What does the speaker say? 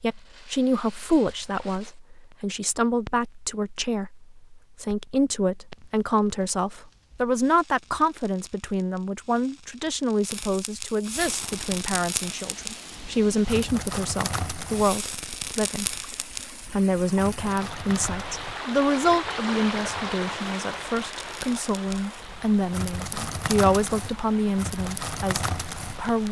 Yet she knew how foolish that was, and she stumbled back to her chair, sank into it, and calmed herself. There was not that confidence between them which one traditionally supposes to exist between parents and children. She was impatient with herself, the world, living, and there was no cab in sight. The result of the investigation was at first consoling and then amazing. She always looked upon the incident as her